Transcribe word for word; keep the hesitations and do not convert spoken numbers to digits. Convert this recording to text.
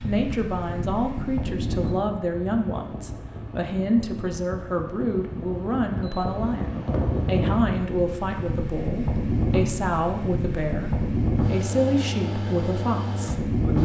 Nature binds all creatures to love their young ones. A hen to preserve her brood will run upon a lion; a hind will fight with a bull; a sow with a bear; a silly sheep with a fox.